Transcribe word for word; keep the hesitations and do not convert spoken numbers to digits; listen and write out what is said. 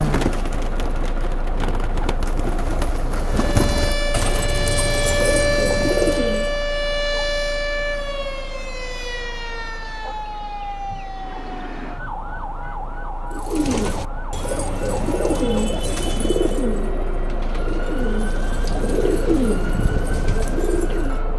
(no speech)